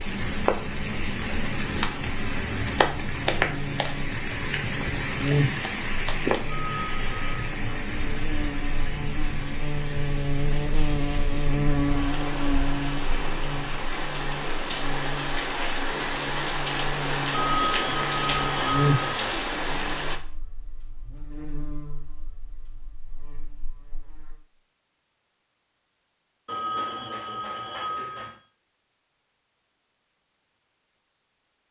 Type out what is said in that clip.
(no speech)